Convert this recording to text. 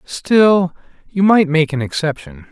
Still, you might make an exception.